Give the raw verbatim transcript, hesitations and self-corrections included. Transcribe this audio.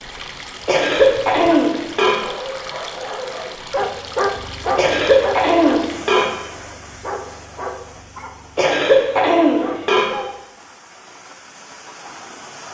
(no speech)